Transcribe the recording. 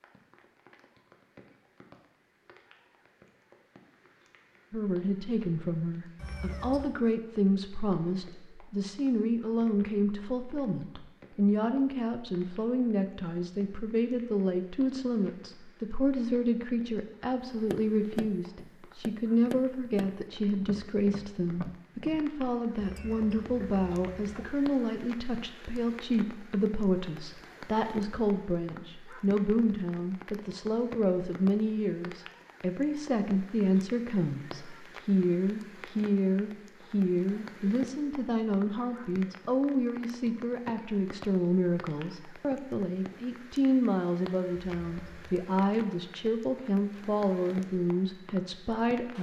Herbert had taken from her. Of all the great things promised, the scenery alone came to fulfillment. In yachting caps and flowing neckties, they pervaded the lake to its limits. The poor deserted creature absolutely refused. She could never forget that she had disgraced them. Again followed that wonderful bow as the colonel lightly touched the pale cheek of the poetess. That was Cold Branch. No boomtown, but the slow growth of many years. Every second the answer comes. Hear, hear, hear. Listen to thine own heartbeats, O weary seeker after external miracles. Up the lake, 18 miles above the town, the eye of this cheerful camp follower of Boone's had spied